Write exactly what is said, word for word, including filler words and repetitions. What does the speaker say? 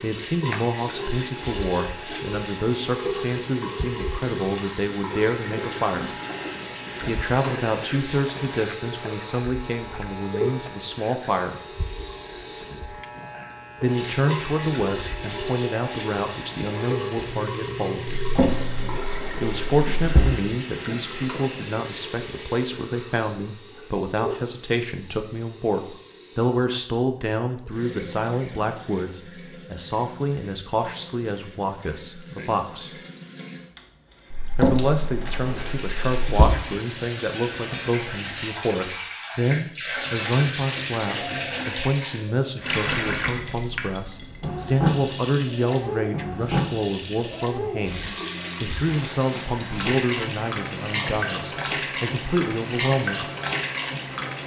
They had seen the Mohawks painted for war, and under those circumstances it seemed incredible that they would dare to make a fire. He had traveled about two-thirds of the distance when he suddenly came upon the remains of a small fire. Then he turned toward the west and pointed out the route which the unknown war party had followed. It was fortunate for me that these people did not respect the place where they found me, but without hesitation took me on board. Delaware stole down through the silent black woods, as softly and as cautiously as Wakus, the fox. Nevertheless, they determined to keep a sharp watch for anything that looked like a boatman through the forest. Then, as Running Fox laughed and pointed to the medicine trophy which hung upon his breast, Standing Wolf uttered a yell of rage and rushed forward with war club in hand. They threw themselves upon the bewildered Oneidas and Onondagas, and completely overwhelmed them.